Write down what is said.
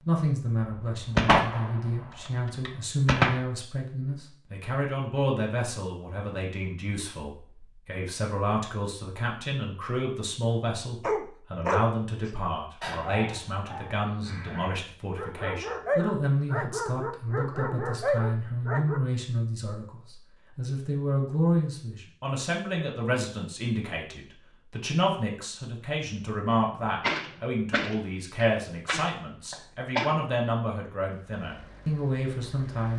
Nothing's the matter, bless you, baby dear, she answered, assuming an air of sprightliness. They carried on board their vessel whatever they deemed useful, gave several articles to the captain and crew of the small vessel, and allowed them to depart, while they dismounted the guns and demolished the fortification. Little Emily had stopped and looked up at the sky in her enumeration of these articles, as if they were a glorious vision. On assembling at the residence indicated, the chinovniks had occasion to remark that, owing to all these cares and excitements, every one of their number had grown thinner. Away for some time,